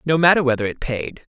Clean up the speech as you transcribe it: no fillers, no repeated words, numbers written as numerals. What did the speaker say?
no matter whether it paid.